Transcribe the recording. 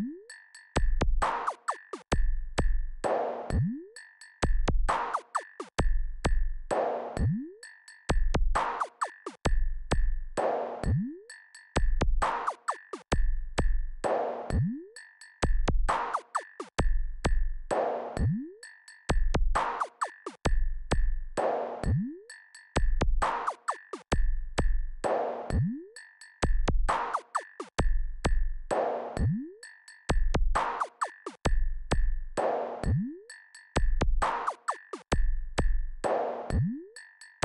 (no speech)